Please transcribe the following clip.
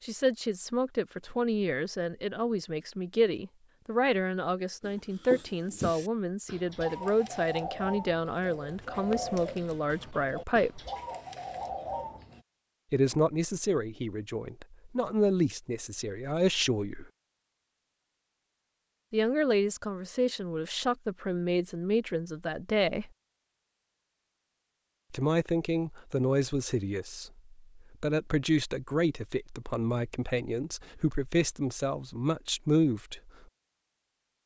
She said she'd smoked it for 20 years, and it always makes me giddy. The writer in August 1913 saw a woman seated by the roadside in County Down, Ireland, calmly smoking a large briar pipe. "It is not necessary," he rejoined. "Not in the least necessary, I assure you." The younger lady's conversation would have shocked the prim maids and matrons of that day. To my thinking, the noise was hideous, but it produced a great effect upon my companions, who professed themselves much moved.